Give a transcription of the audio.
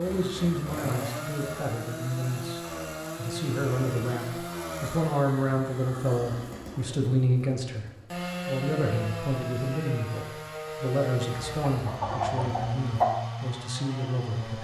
It always changes my eyes to do it better, but to see her run to the ramp, with one arm around the little fellow who stood leaning against her, while the other hand pointed with a knitting needle to the letters of the swan which lay on her knee, was to see the rover